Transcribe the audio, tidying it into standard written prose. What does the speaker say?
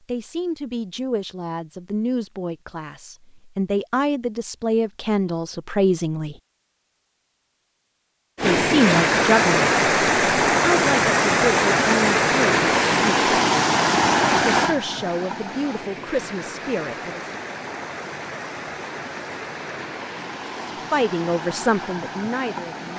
They seemed to be Jewish lads of the newsboy class, and they eyed the display of candles appraisingly. They seemed like jugglers. I'd like us to visit the first show of the beautiful Christmas spirit was fighting over something that neither of them